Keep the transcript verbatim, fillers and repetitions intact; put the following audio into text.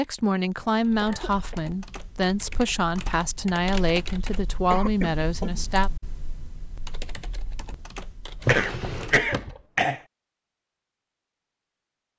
Next morning climb Mount Hoffman, thence push on past Tenaya Lake into the Tuolumne Meadows and establish